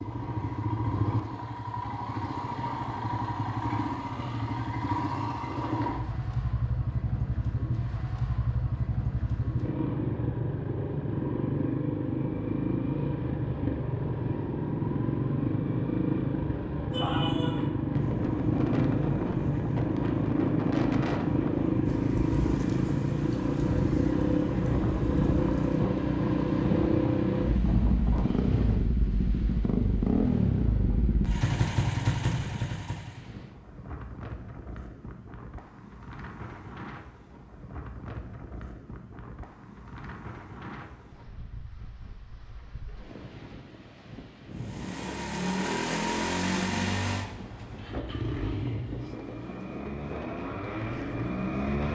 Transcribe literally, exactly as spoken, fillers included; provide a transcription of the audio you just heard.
(no speech)